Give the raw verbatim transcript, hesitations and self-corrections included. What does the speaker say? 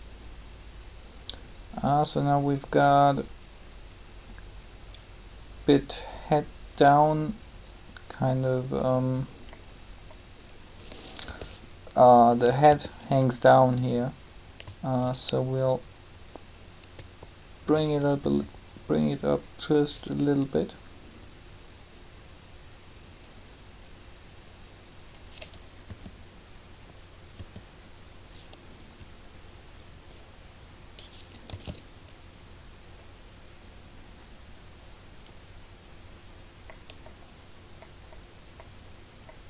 Uh, so now we've got bit head down, kind of um, uh, the head hangs down here, uh, so we'll bring it up, a bring it up just a little bit.